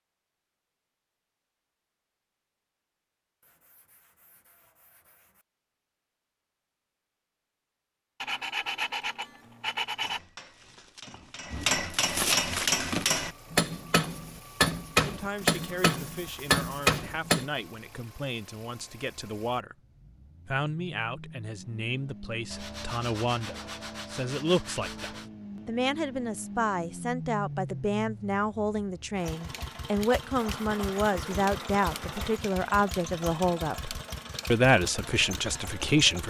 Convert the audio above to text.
Sometimes she carries the fish in her arms half the night when it complains and wants to get to the water. Found me out and has named the place Tonawanda. Says it looks like that. The man had been a spy sent out by the band now holding the train, and Whitcomb's money was, without doubt, the particular object of the holdup. For that is sufficient justification for